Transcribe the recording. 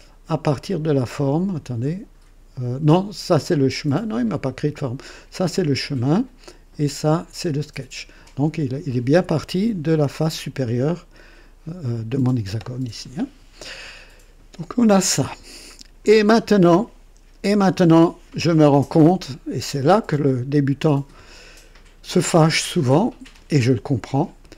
à partir de la forme, attendez, non, ça c'est le chemin, non, il ne m'a pas créé de forme, ça c'est le chemin, et ça c'est le sketch. Donc il est bien parti de la face supérieure de mon hexagone ici. Hein. Donc on a ça. Et maintenant, je me rends compte, et c'est là que le débutant se fâche souvent, et je le comprends,